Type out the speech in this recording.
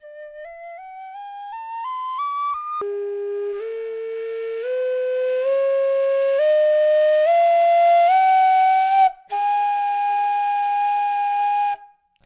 (no speech)